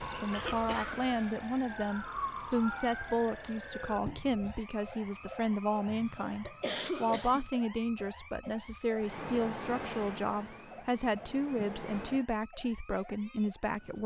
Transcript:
from the far-off land, but one of them, whom Seth Bullock used to call Kim because he was the friend of all mankind, while bossing a dangerous but necessary steel structural job, has had 2 ribs and 2 back teeth broken in his back at work.